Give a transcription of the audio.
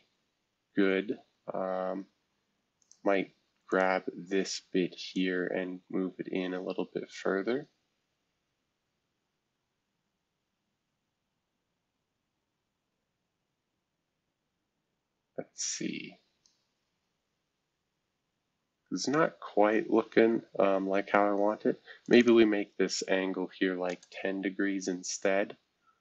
good. Might grab this bit here and move it in a little bit further. Let's see. It's not quite looking like how I want it. Maybe we make this angle here like 10 degrees instead.